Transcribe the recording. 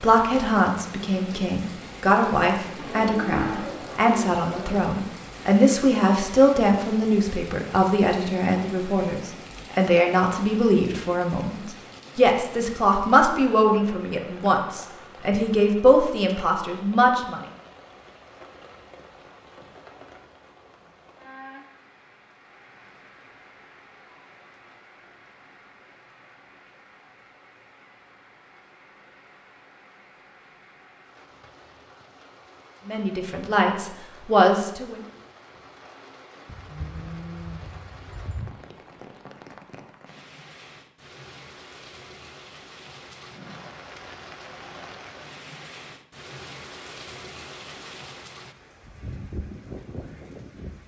Blockhead Hans became king, got a wife and a crown, and sat on the throne. And this we have still damp from the newspaper of the editor and the reporters, and they are not to be believed for a moment. Yes, this cloth must be woven for me at once. And he gave both the impostors much money. Many different lights, was to win.